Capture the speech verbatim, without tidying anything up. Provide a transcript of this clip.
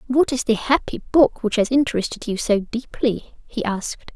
"What is the happy book which has interested you so deeply?" he asked.